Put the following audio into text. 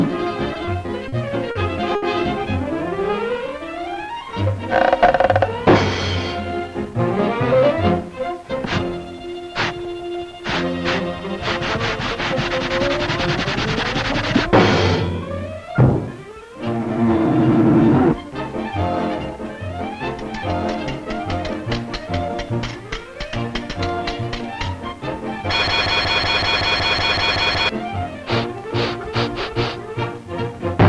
(no speech)